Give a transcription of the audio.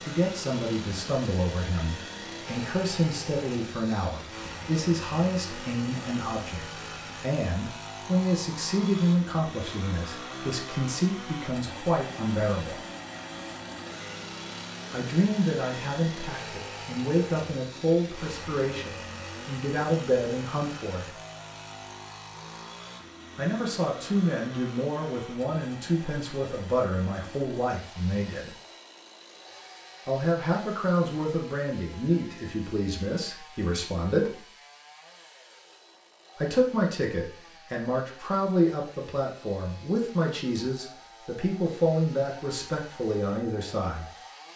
to get somebody to stumble over him and curse him steadily for an hour is his highest aim and object, and when he has succeeded in accomplishing this, his conceit becomes quite unbearable. I dream that I haven't packed it and wake up in a cold perspiration and get out of bed and hunt for it. I never saw two men do more with 1 2p worth of butter in my whole life than they did. "I'll have half a crown's worth of brandy, neat, if you please, miss," he responded. I took my ticket and marched proudly up the platform with my cheeses, the people falling back respectfully on either side.